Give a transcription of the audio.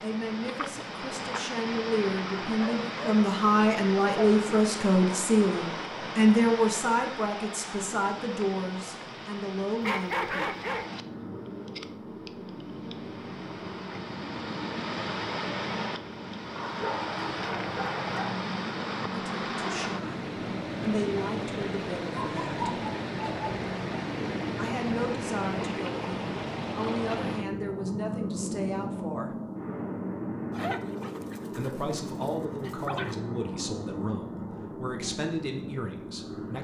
A magnificent crystal chandelier depended from the high and lightly frescoed ceiling, and there were side brackets beside the doors and the low mantelpiece. And they liked her the better for that. I had no desire to go in. On the other hand, there was nothing to stay out for. And the price of all the little carvings of wood he sold at Rome were expended in earrings,